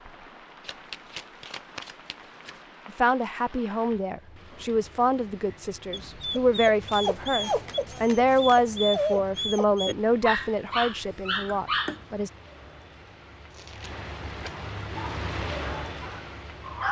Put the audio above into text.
Found a happy home there. She was fond of the good sisters, who were very fond of her, and there was, therefore, for the moment, no definite hardship in her lot, but